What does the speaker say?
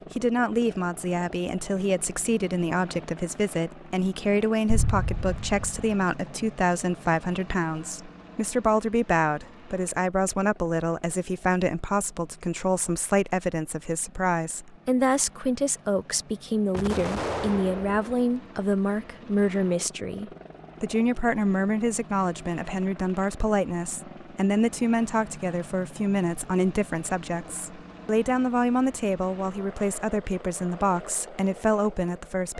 He did not leave Maudesley Abbey until he had succeeded in the object of his visit, and he carried away in his pocketbook checks to the amount of £2,500. Mr. Balderby bowed, but his eyebrows went up a little as if he found it impossible to control some slight evidence of his surprise. And thus Quintus Oakes became the leader in the unraveling of the Mark murder mystery. The junior partner murmured his acknowledgement of Henry Dunbar's politeness, and then the two men talked together for a few minutes on indifferent subjects. He laid down the volume on the table while he replaced other papers in the box, and it fell open at the first page.